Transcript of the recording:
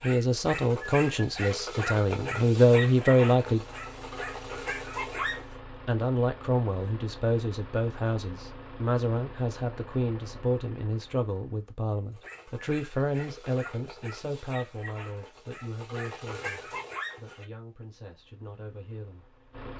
He is a subtle, conscienceless Italian, who, though he very likely, and unlike Cromwell, who disposes of both houses, Mazarin has had the Queen to support him in his struggle with the Parliament. A true friend's eloquence is so powerful, my lord, that you have reassured me that the young princess should not overhear them.